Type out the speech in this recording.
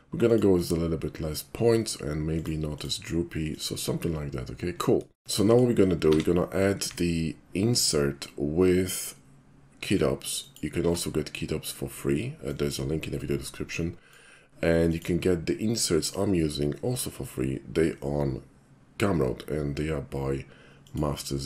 We're gonna go with a little bit less points and maybe not as droopy, so something like that. Okay, cool. So now what we're gonna do, we're gonna add the insert with Kitops. You can also get Kitops for free. There's a link in the video description, and you can get the inserts I'm using also for free. They on Gumroad and they are by Masters